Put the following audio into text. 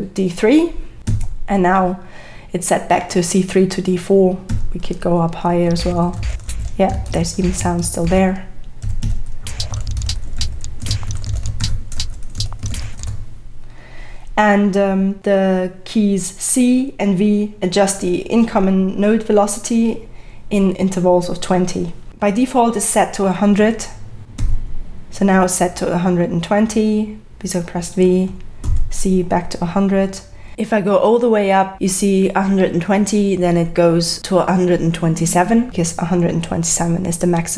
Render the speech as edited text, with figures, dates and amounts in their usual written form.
d3, and now it's set back to c3 to d4. We could go up higher as well. Yeah, there's even sound still there. And the keys C and V adjust the incoming node velocity in intervals of 20. By default it's set to 100. So now it's set to 120. So press V, C back to 100. If I go all the way up, you see 120, then it goes to 127, because 127 is the maximum